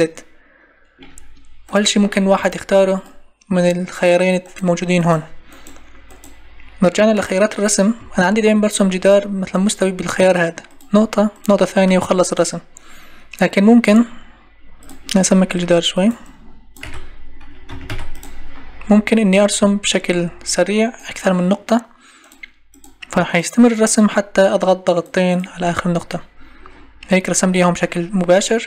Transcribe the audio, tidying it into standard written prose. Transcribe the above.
وهل شي ممكن واحد يختاره من الخيارين الموجودين هون. رجعنا لخيارات الرسم، انا عندي دايما برسم جدار مثلا مستوي بالخيار هذا، نقطة ثانية وخلص الرسم. لكن ممكن اسمك الجدار شوي، ممكن اني ارسم بشكل سريع اكثر من نقطة، فحيستمر الرسم حتى اضغط ضغطتين على اخر النقطة. هيك رسم لي اياهم بشكل مباشر.